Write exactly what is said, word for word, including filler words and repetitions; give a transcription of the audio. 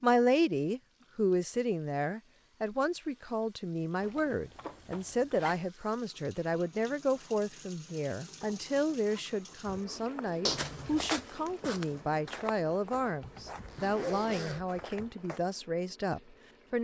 My lady, who is sitting there, at once recalled to me my word, and said that I had promised her that I would never go forth from here until there should come some knight who should conquer me by trial of arms, without lying how I came to be thus raised up. For